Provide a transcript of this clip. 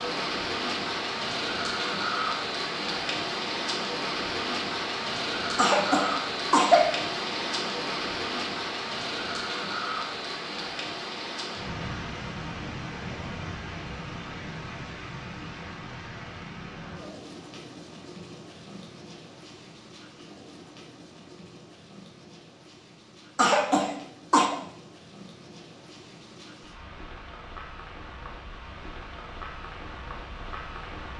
(no speech)